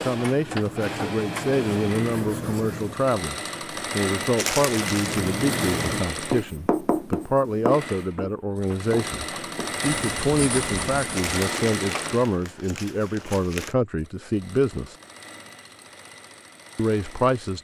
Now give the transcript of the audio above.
combination effects of rate saving in the number of commercial travelers will result partly due to the decrease in competition, but partly also to better organization. Each of 20 different factories will send its drummers into every part of the country to seek business, to raise prices